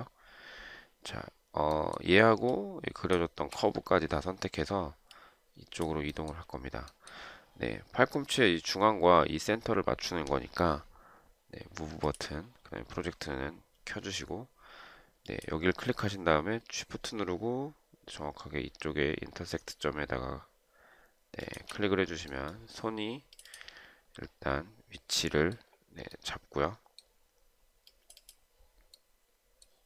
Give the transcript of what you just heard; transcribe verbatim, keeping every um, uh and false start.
자, 어, 얘하고 그려줬던 커브까지 다 선택해서 이쪽으로 이동을 할 겁니다. 네, 팔꿈치의 이 중앙과 이 센터를 맞추는 거니까 네, 무브 버튼, 그 다음에 프로젝트는 켜주시고 네, 여기를 클릭하신 다음에 쉬프트 누르고 정확하게 이쪽에 인터섹트 점에다가 네, 클릭을 해주시면 손이 일단 위치를 네, 잡고요.